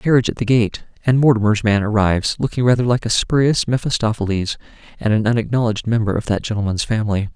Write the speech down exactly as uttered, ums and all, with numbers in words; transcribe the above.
Carriage at the gate, and Mortimer's man arrives, looking rather like a spurious Mephistopheles and an unacknowledged member of that gentleman's family.